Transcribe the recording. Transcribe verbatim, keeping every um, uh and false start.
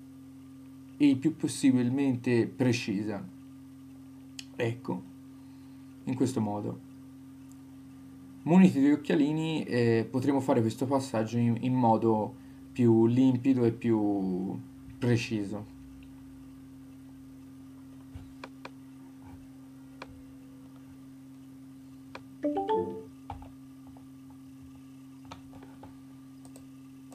e il più possibilmente precisa. Ecco, in questo modo. Muniti di occhialini eh, potremo fare questo passaggio in, in modo più limpido e più preciso.